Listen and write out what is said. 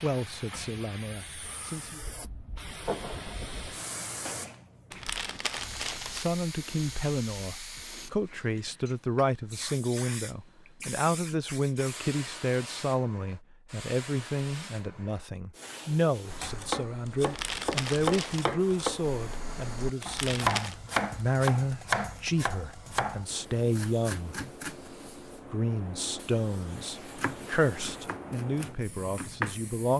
Well said, Sir Lamora. Son unto King Pellinore. Coattree stood at the right of a single window, and out of this window Kitty stared solemnly at everything and at nothing. No, said Sir Andred, and therewith he drew his sword, and would have slain him. Marry her, cheat her, and stay young. Green stones. Cursed. In newspaper offices you belong